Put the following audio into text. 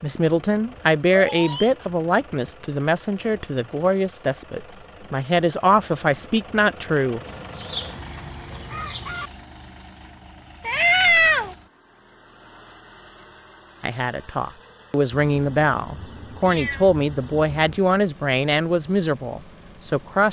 Miss Middleton, I bear a bit of a likeness to the messenger to the glorious despot. My head is off if I speak not true. Ow! I had a talk. Who was ringing the bell. Corny told me the boy had you on his brain and was miserable. So cross